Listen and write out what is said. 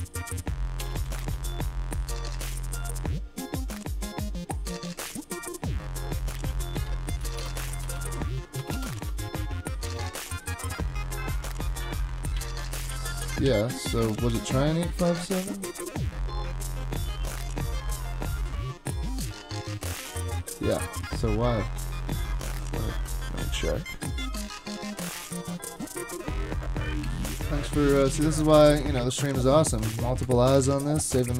Yeah, so was it trying 857? Yeah, so why? Let me check. Thanks for, see, this is why, you know, the stream is awesome. Multiple eyes on this, saving